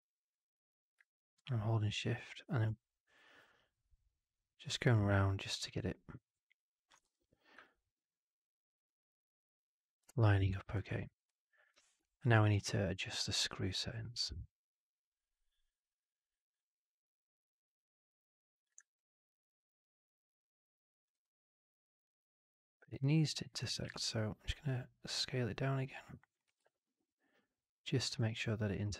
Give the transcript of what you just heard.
I'm holding shift and I'm just going around just to get it lining up okay. And now we need to adjust the screw settings. It needs to intersect, so I'm just going to scale it down again just to make sure that it intersects.